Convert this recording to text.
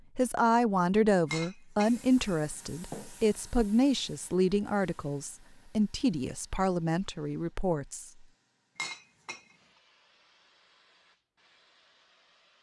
His eye wandered over, uninterested, its pugnacious leading articles and tedious parliamentary reports.